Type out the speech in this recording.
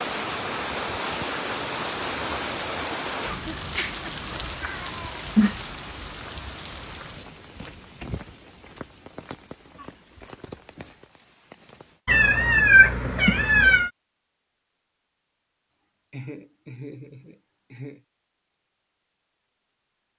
(no speech)